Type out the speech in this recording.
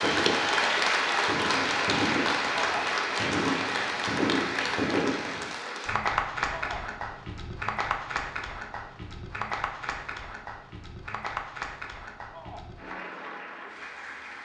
(no speech)